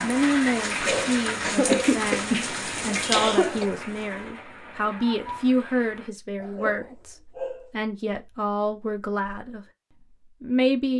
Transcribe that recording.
Many men perceived as he sang, and saw that he was merry, howbeit few heard his very words, and yet all were glad of him. Maybe